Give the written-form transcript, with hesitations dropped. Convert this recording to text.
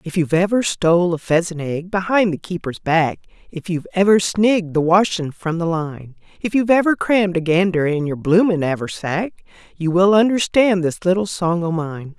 If you've ever stole a pheasant egg behind the keeper's back, if you've ever snigged the washing from the line, if you've ever crammed a gander in your bloomin' haversack, you will understand this little song o' mine.